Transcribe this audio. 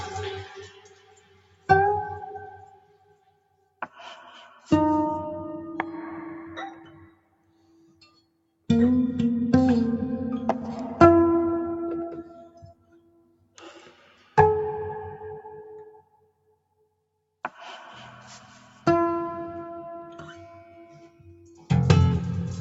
(no speech)